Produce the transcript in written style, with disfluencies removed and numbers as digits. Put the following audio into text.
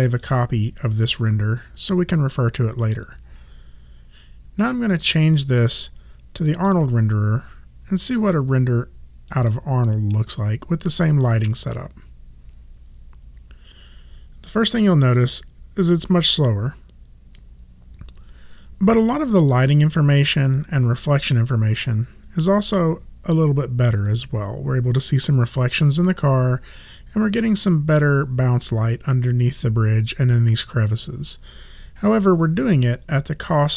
save a copy of this render so we can refer to it later. Now I'm going to change this to the Arnold renderer and see what a render out of Arnold looks like with the same lighting setup. The first thing you'll notice is it's much slower, but a lot of the lighting information and reflection information is also a little bit better as well. We're able to see some reflections in the car, and we're getting some better bounce light underneath the bridge and in these crevices. However, we're doing it at the cost